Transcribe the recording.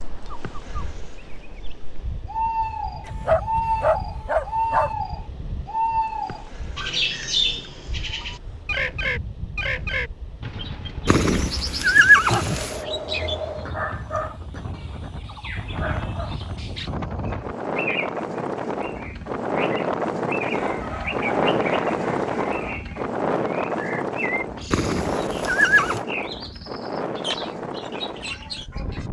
(no speech)